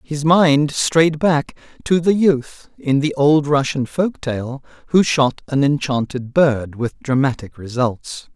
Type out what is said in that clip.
His mind strayed back to the youth in the old Russian folk tale who shot an enchanted bird with dramatic results.